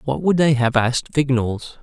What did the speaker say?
What would they have asked Vignoles?